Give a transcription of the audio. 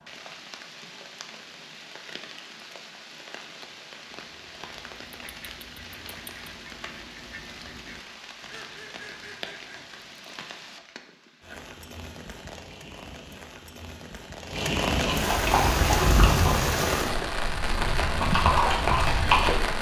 (no speech)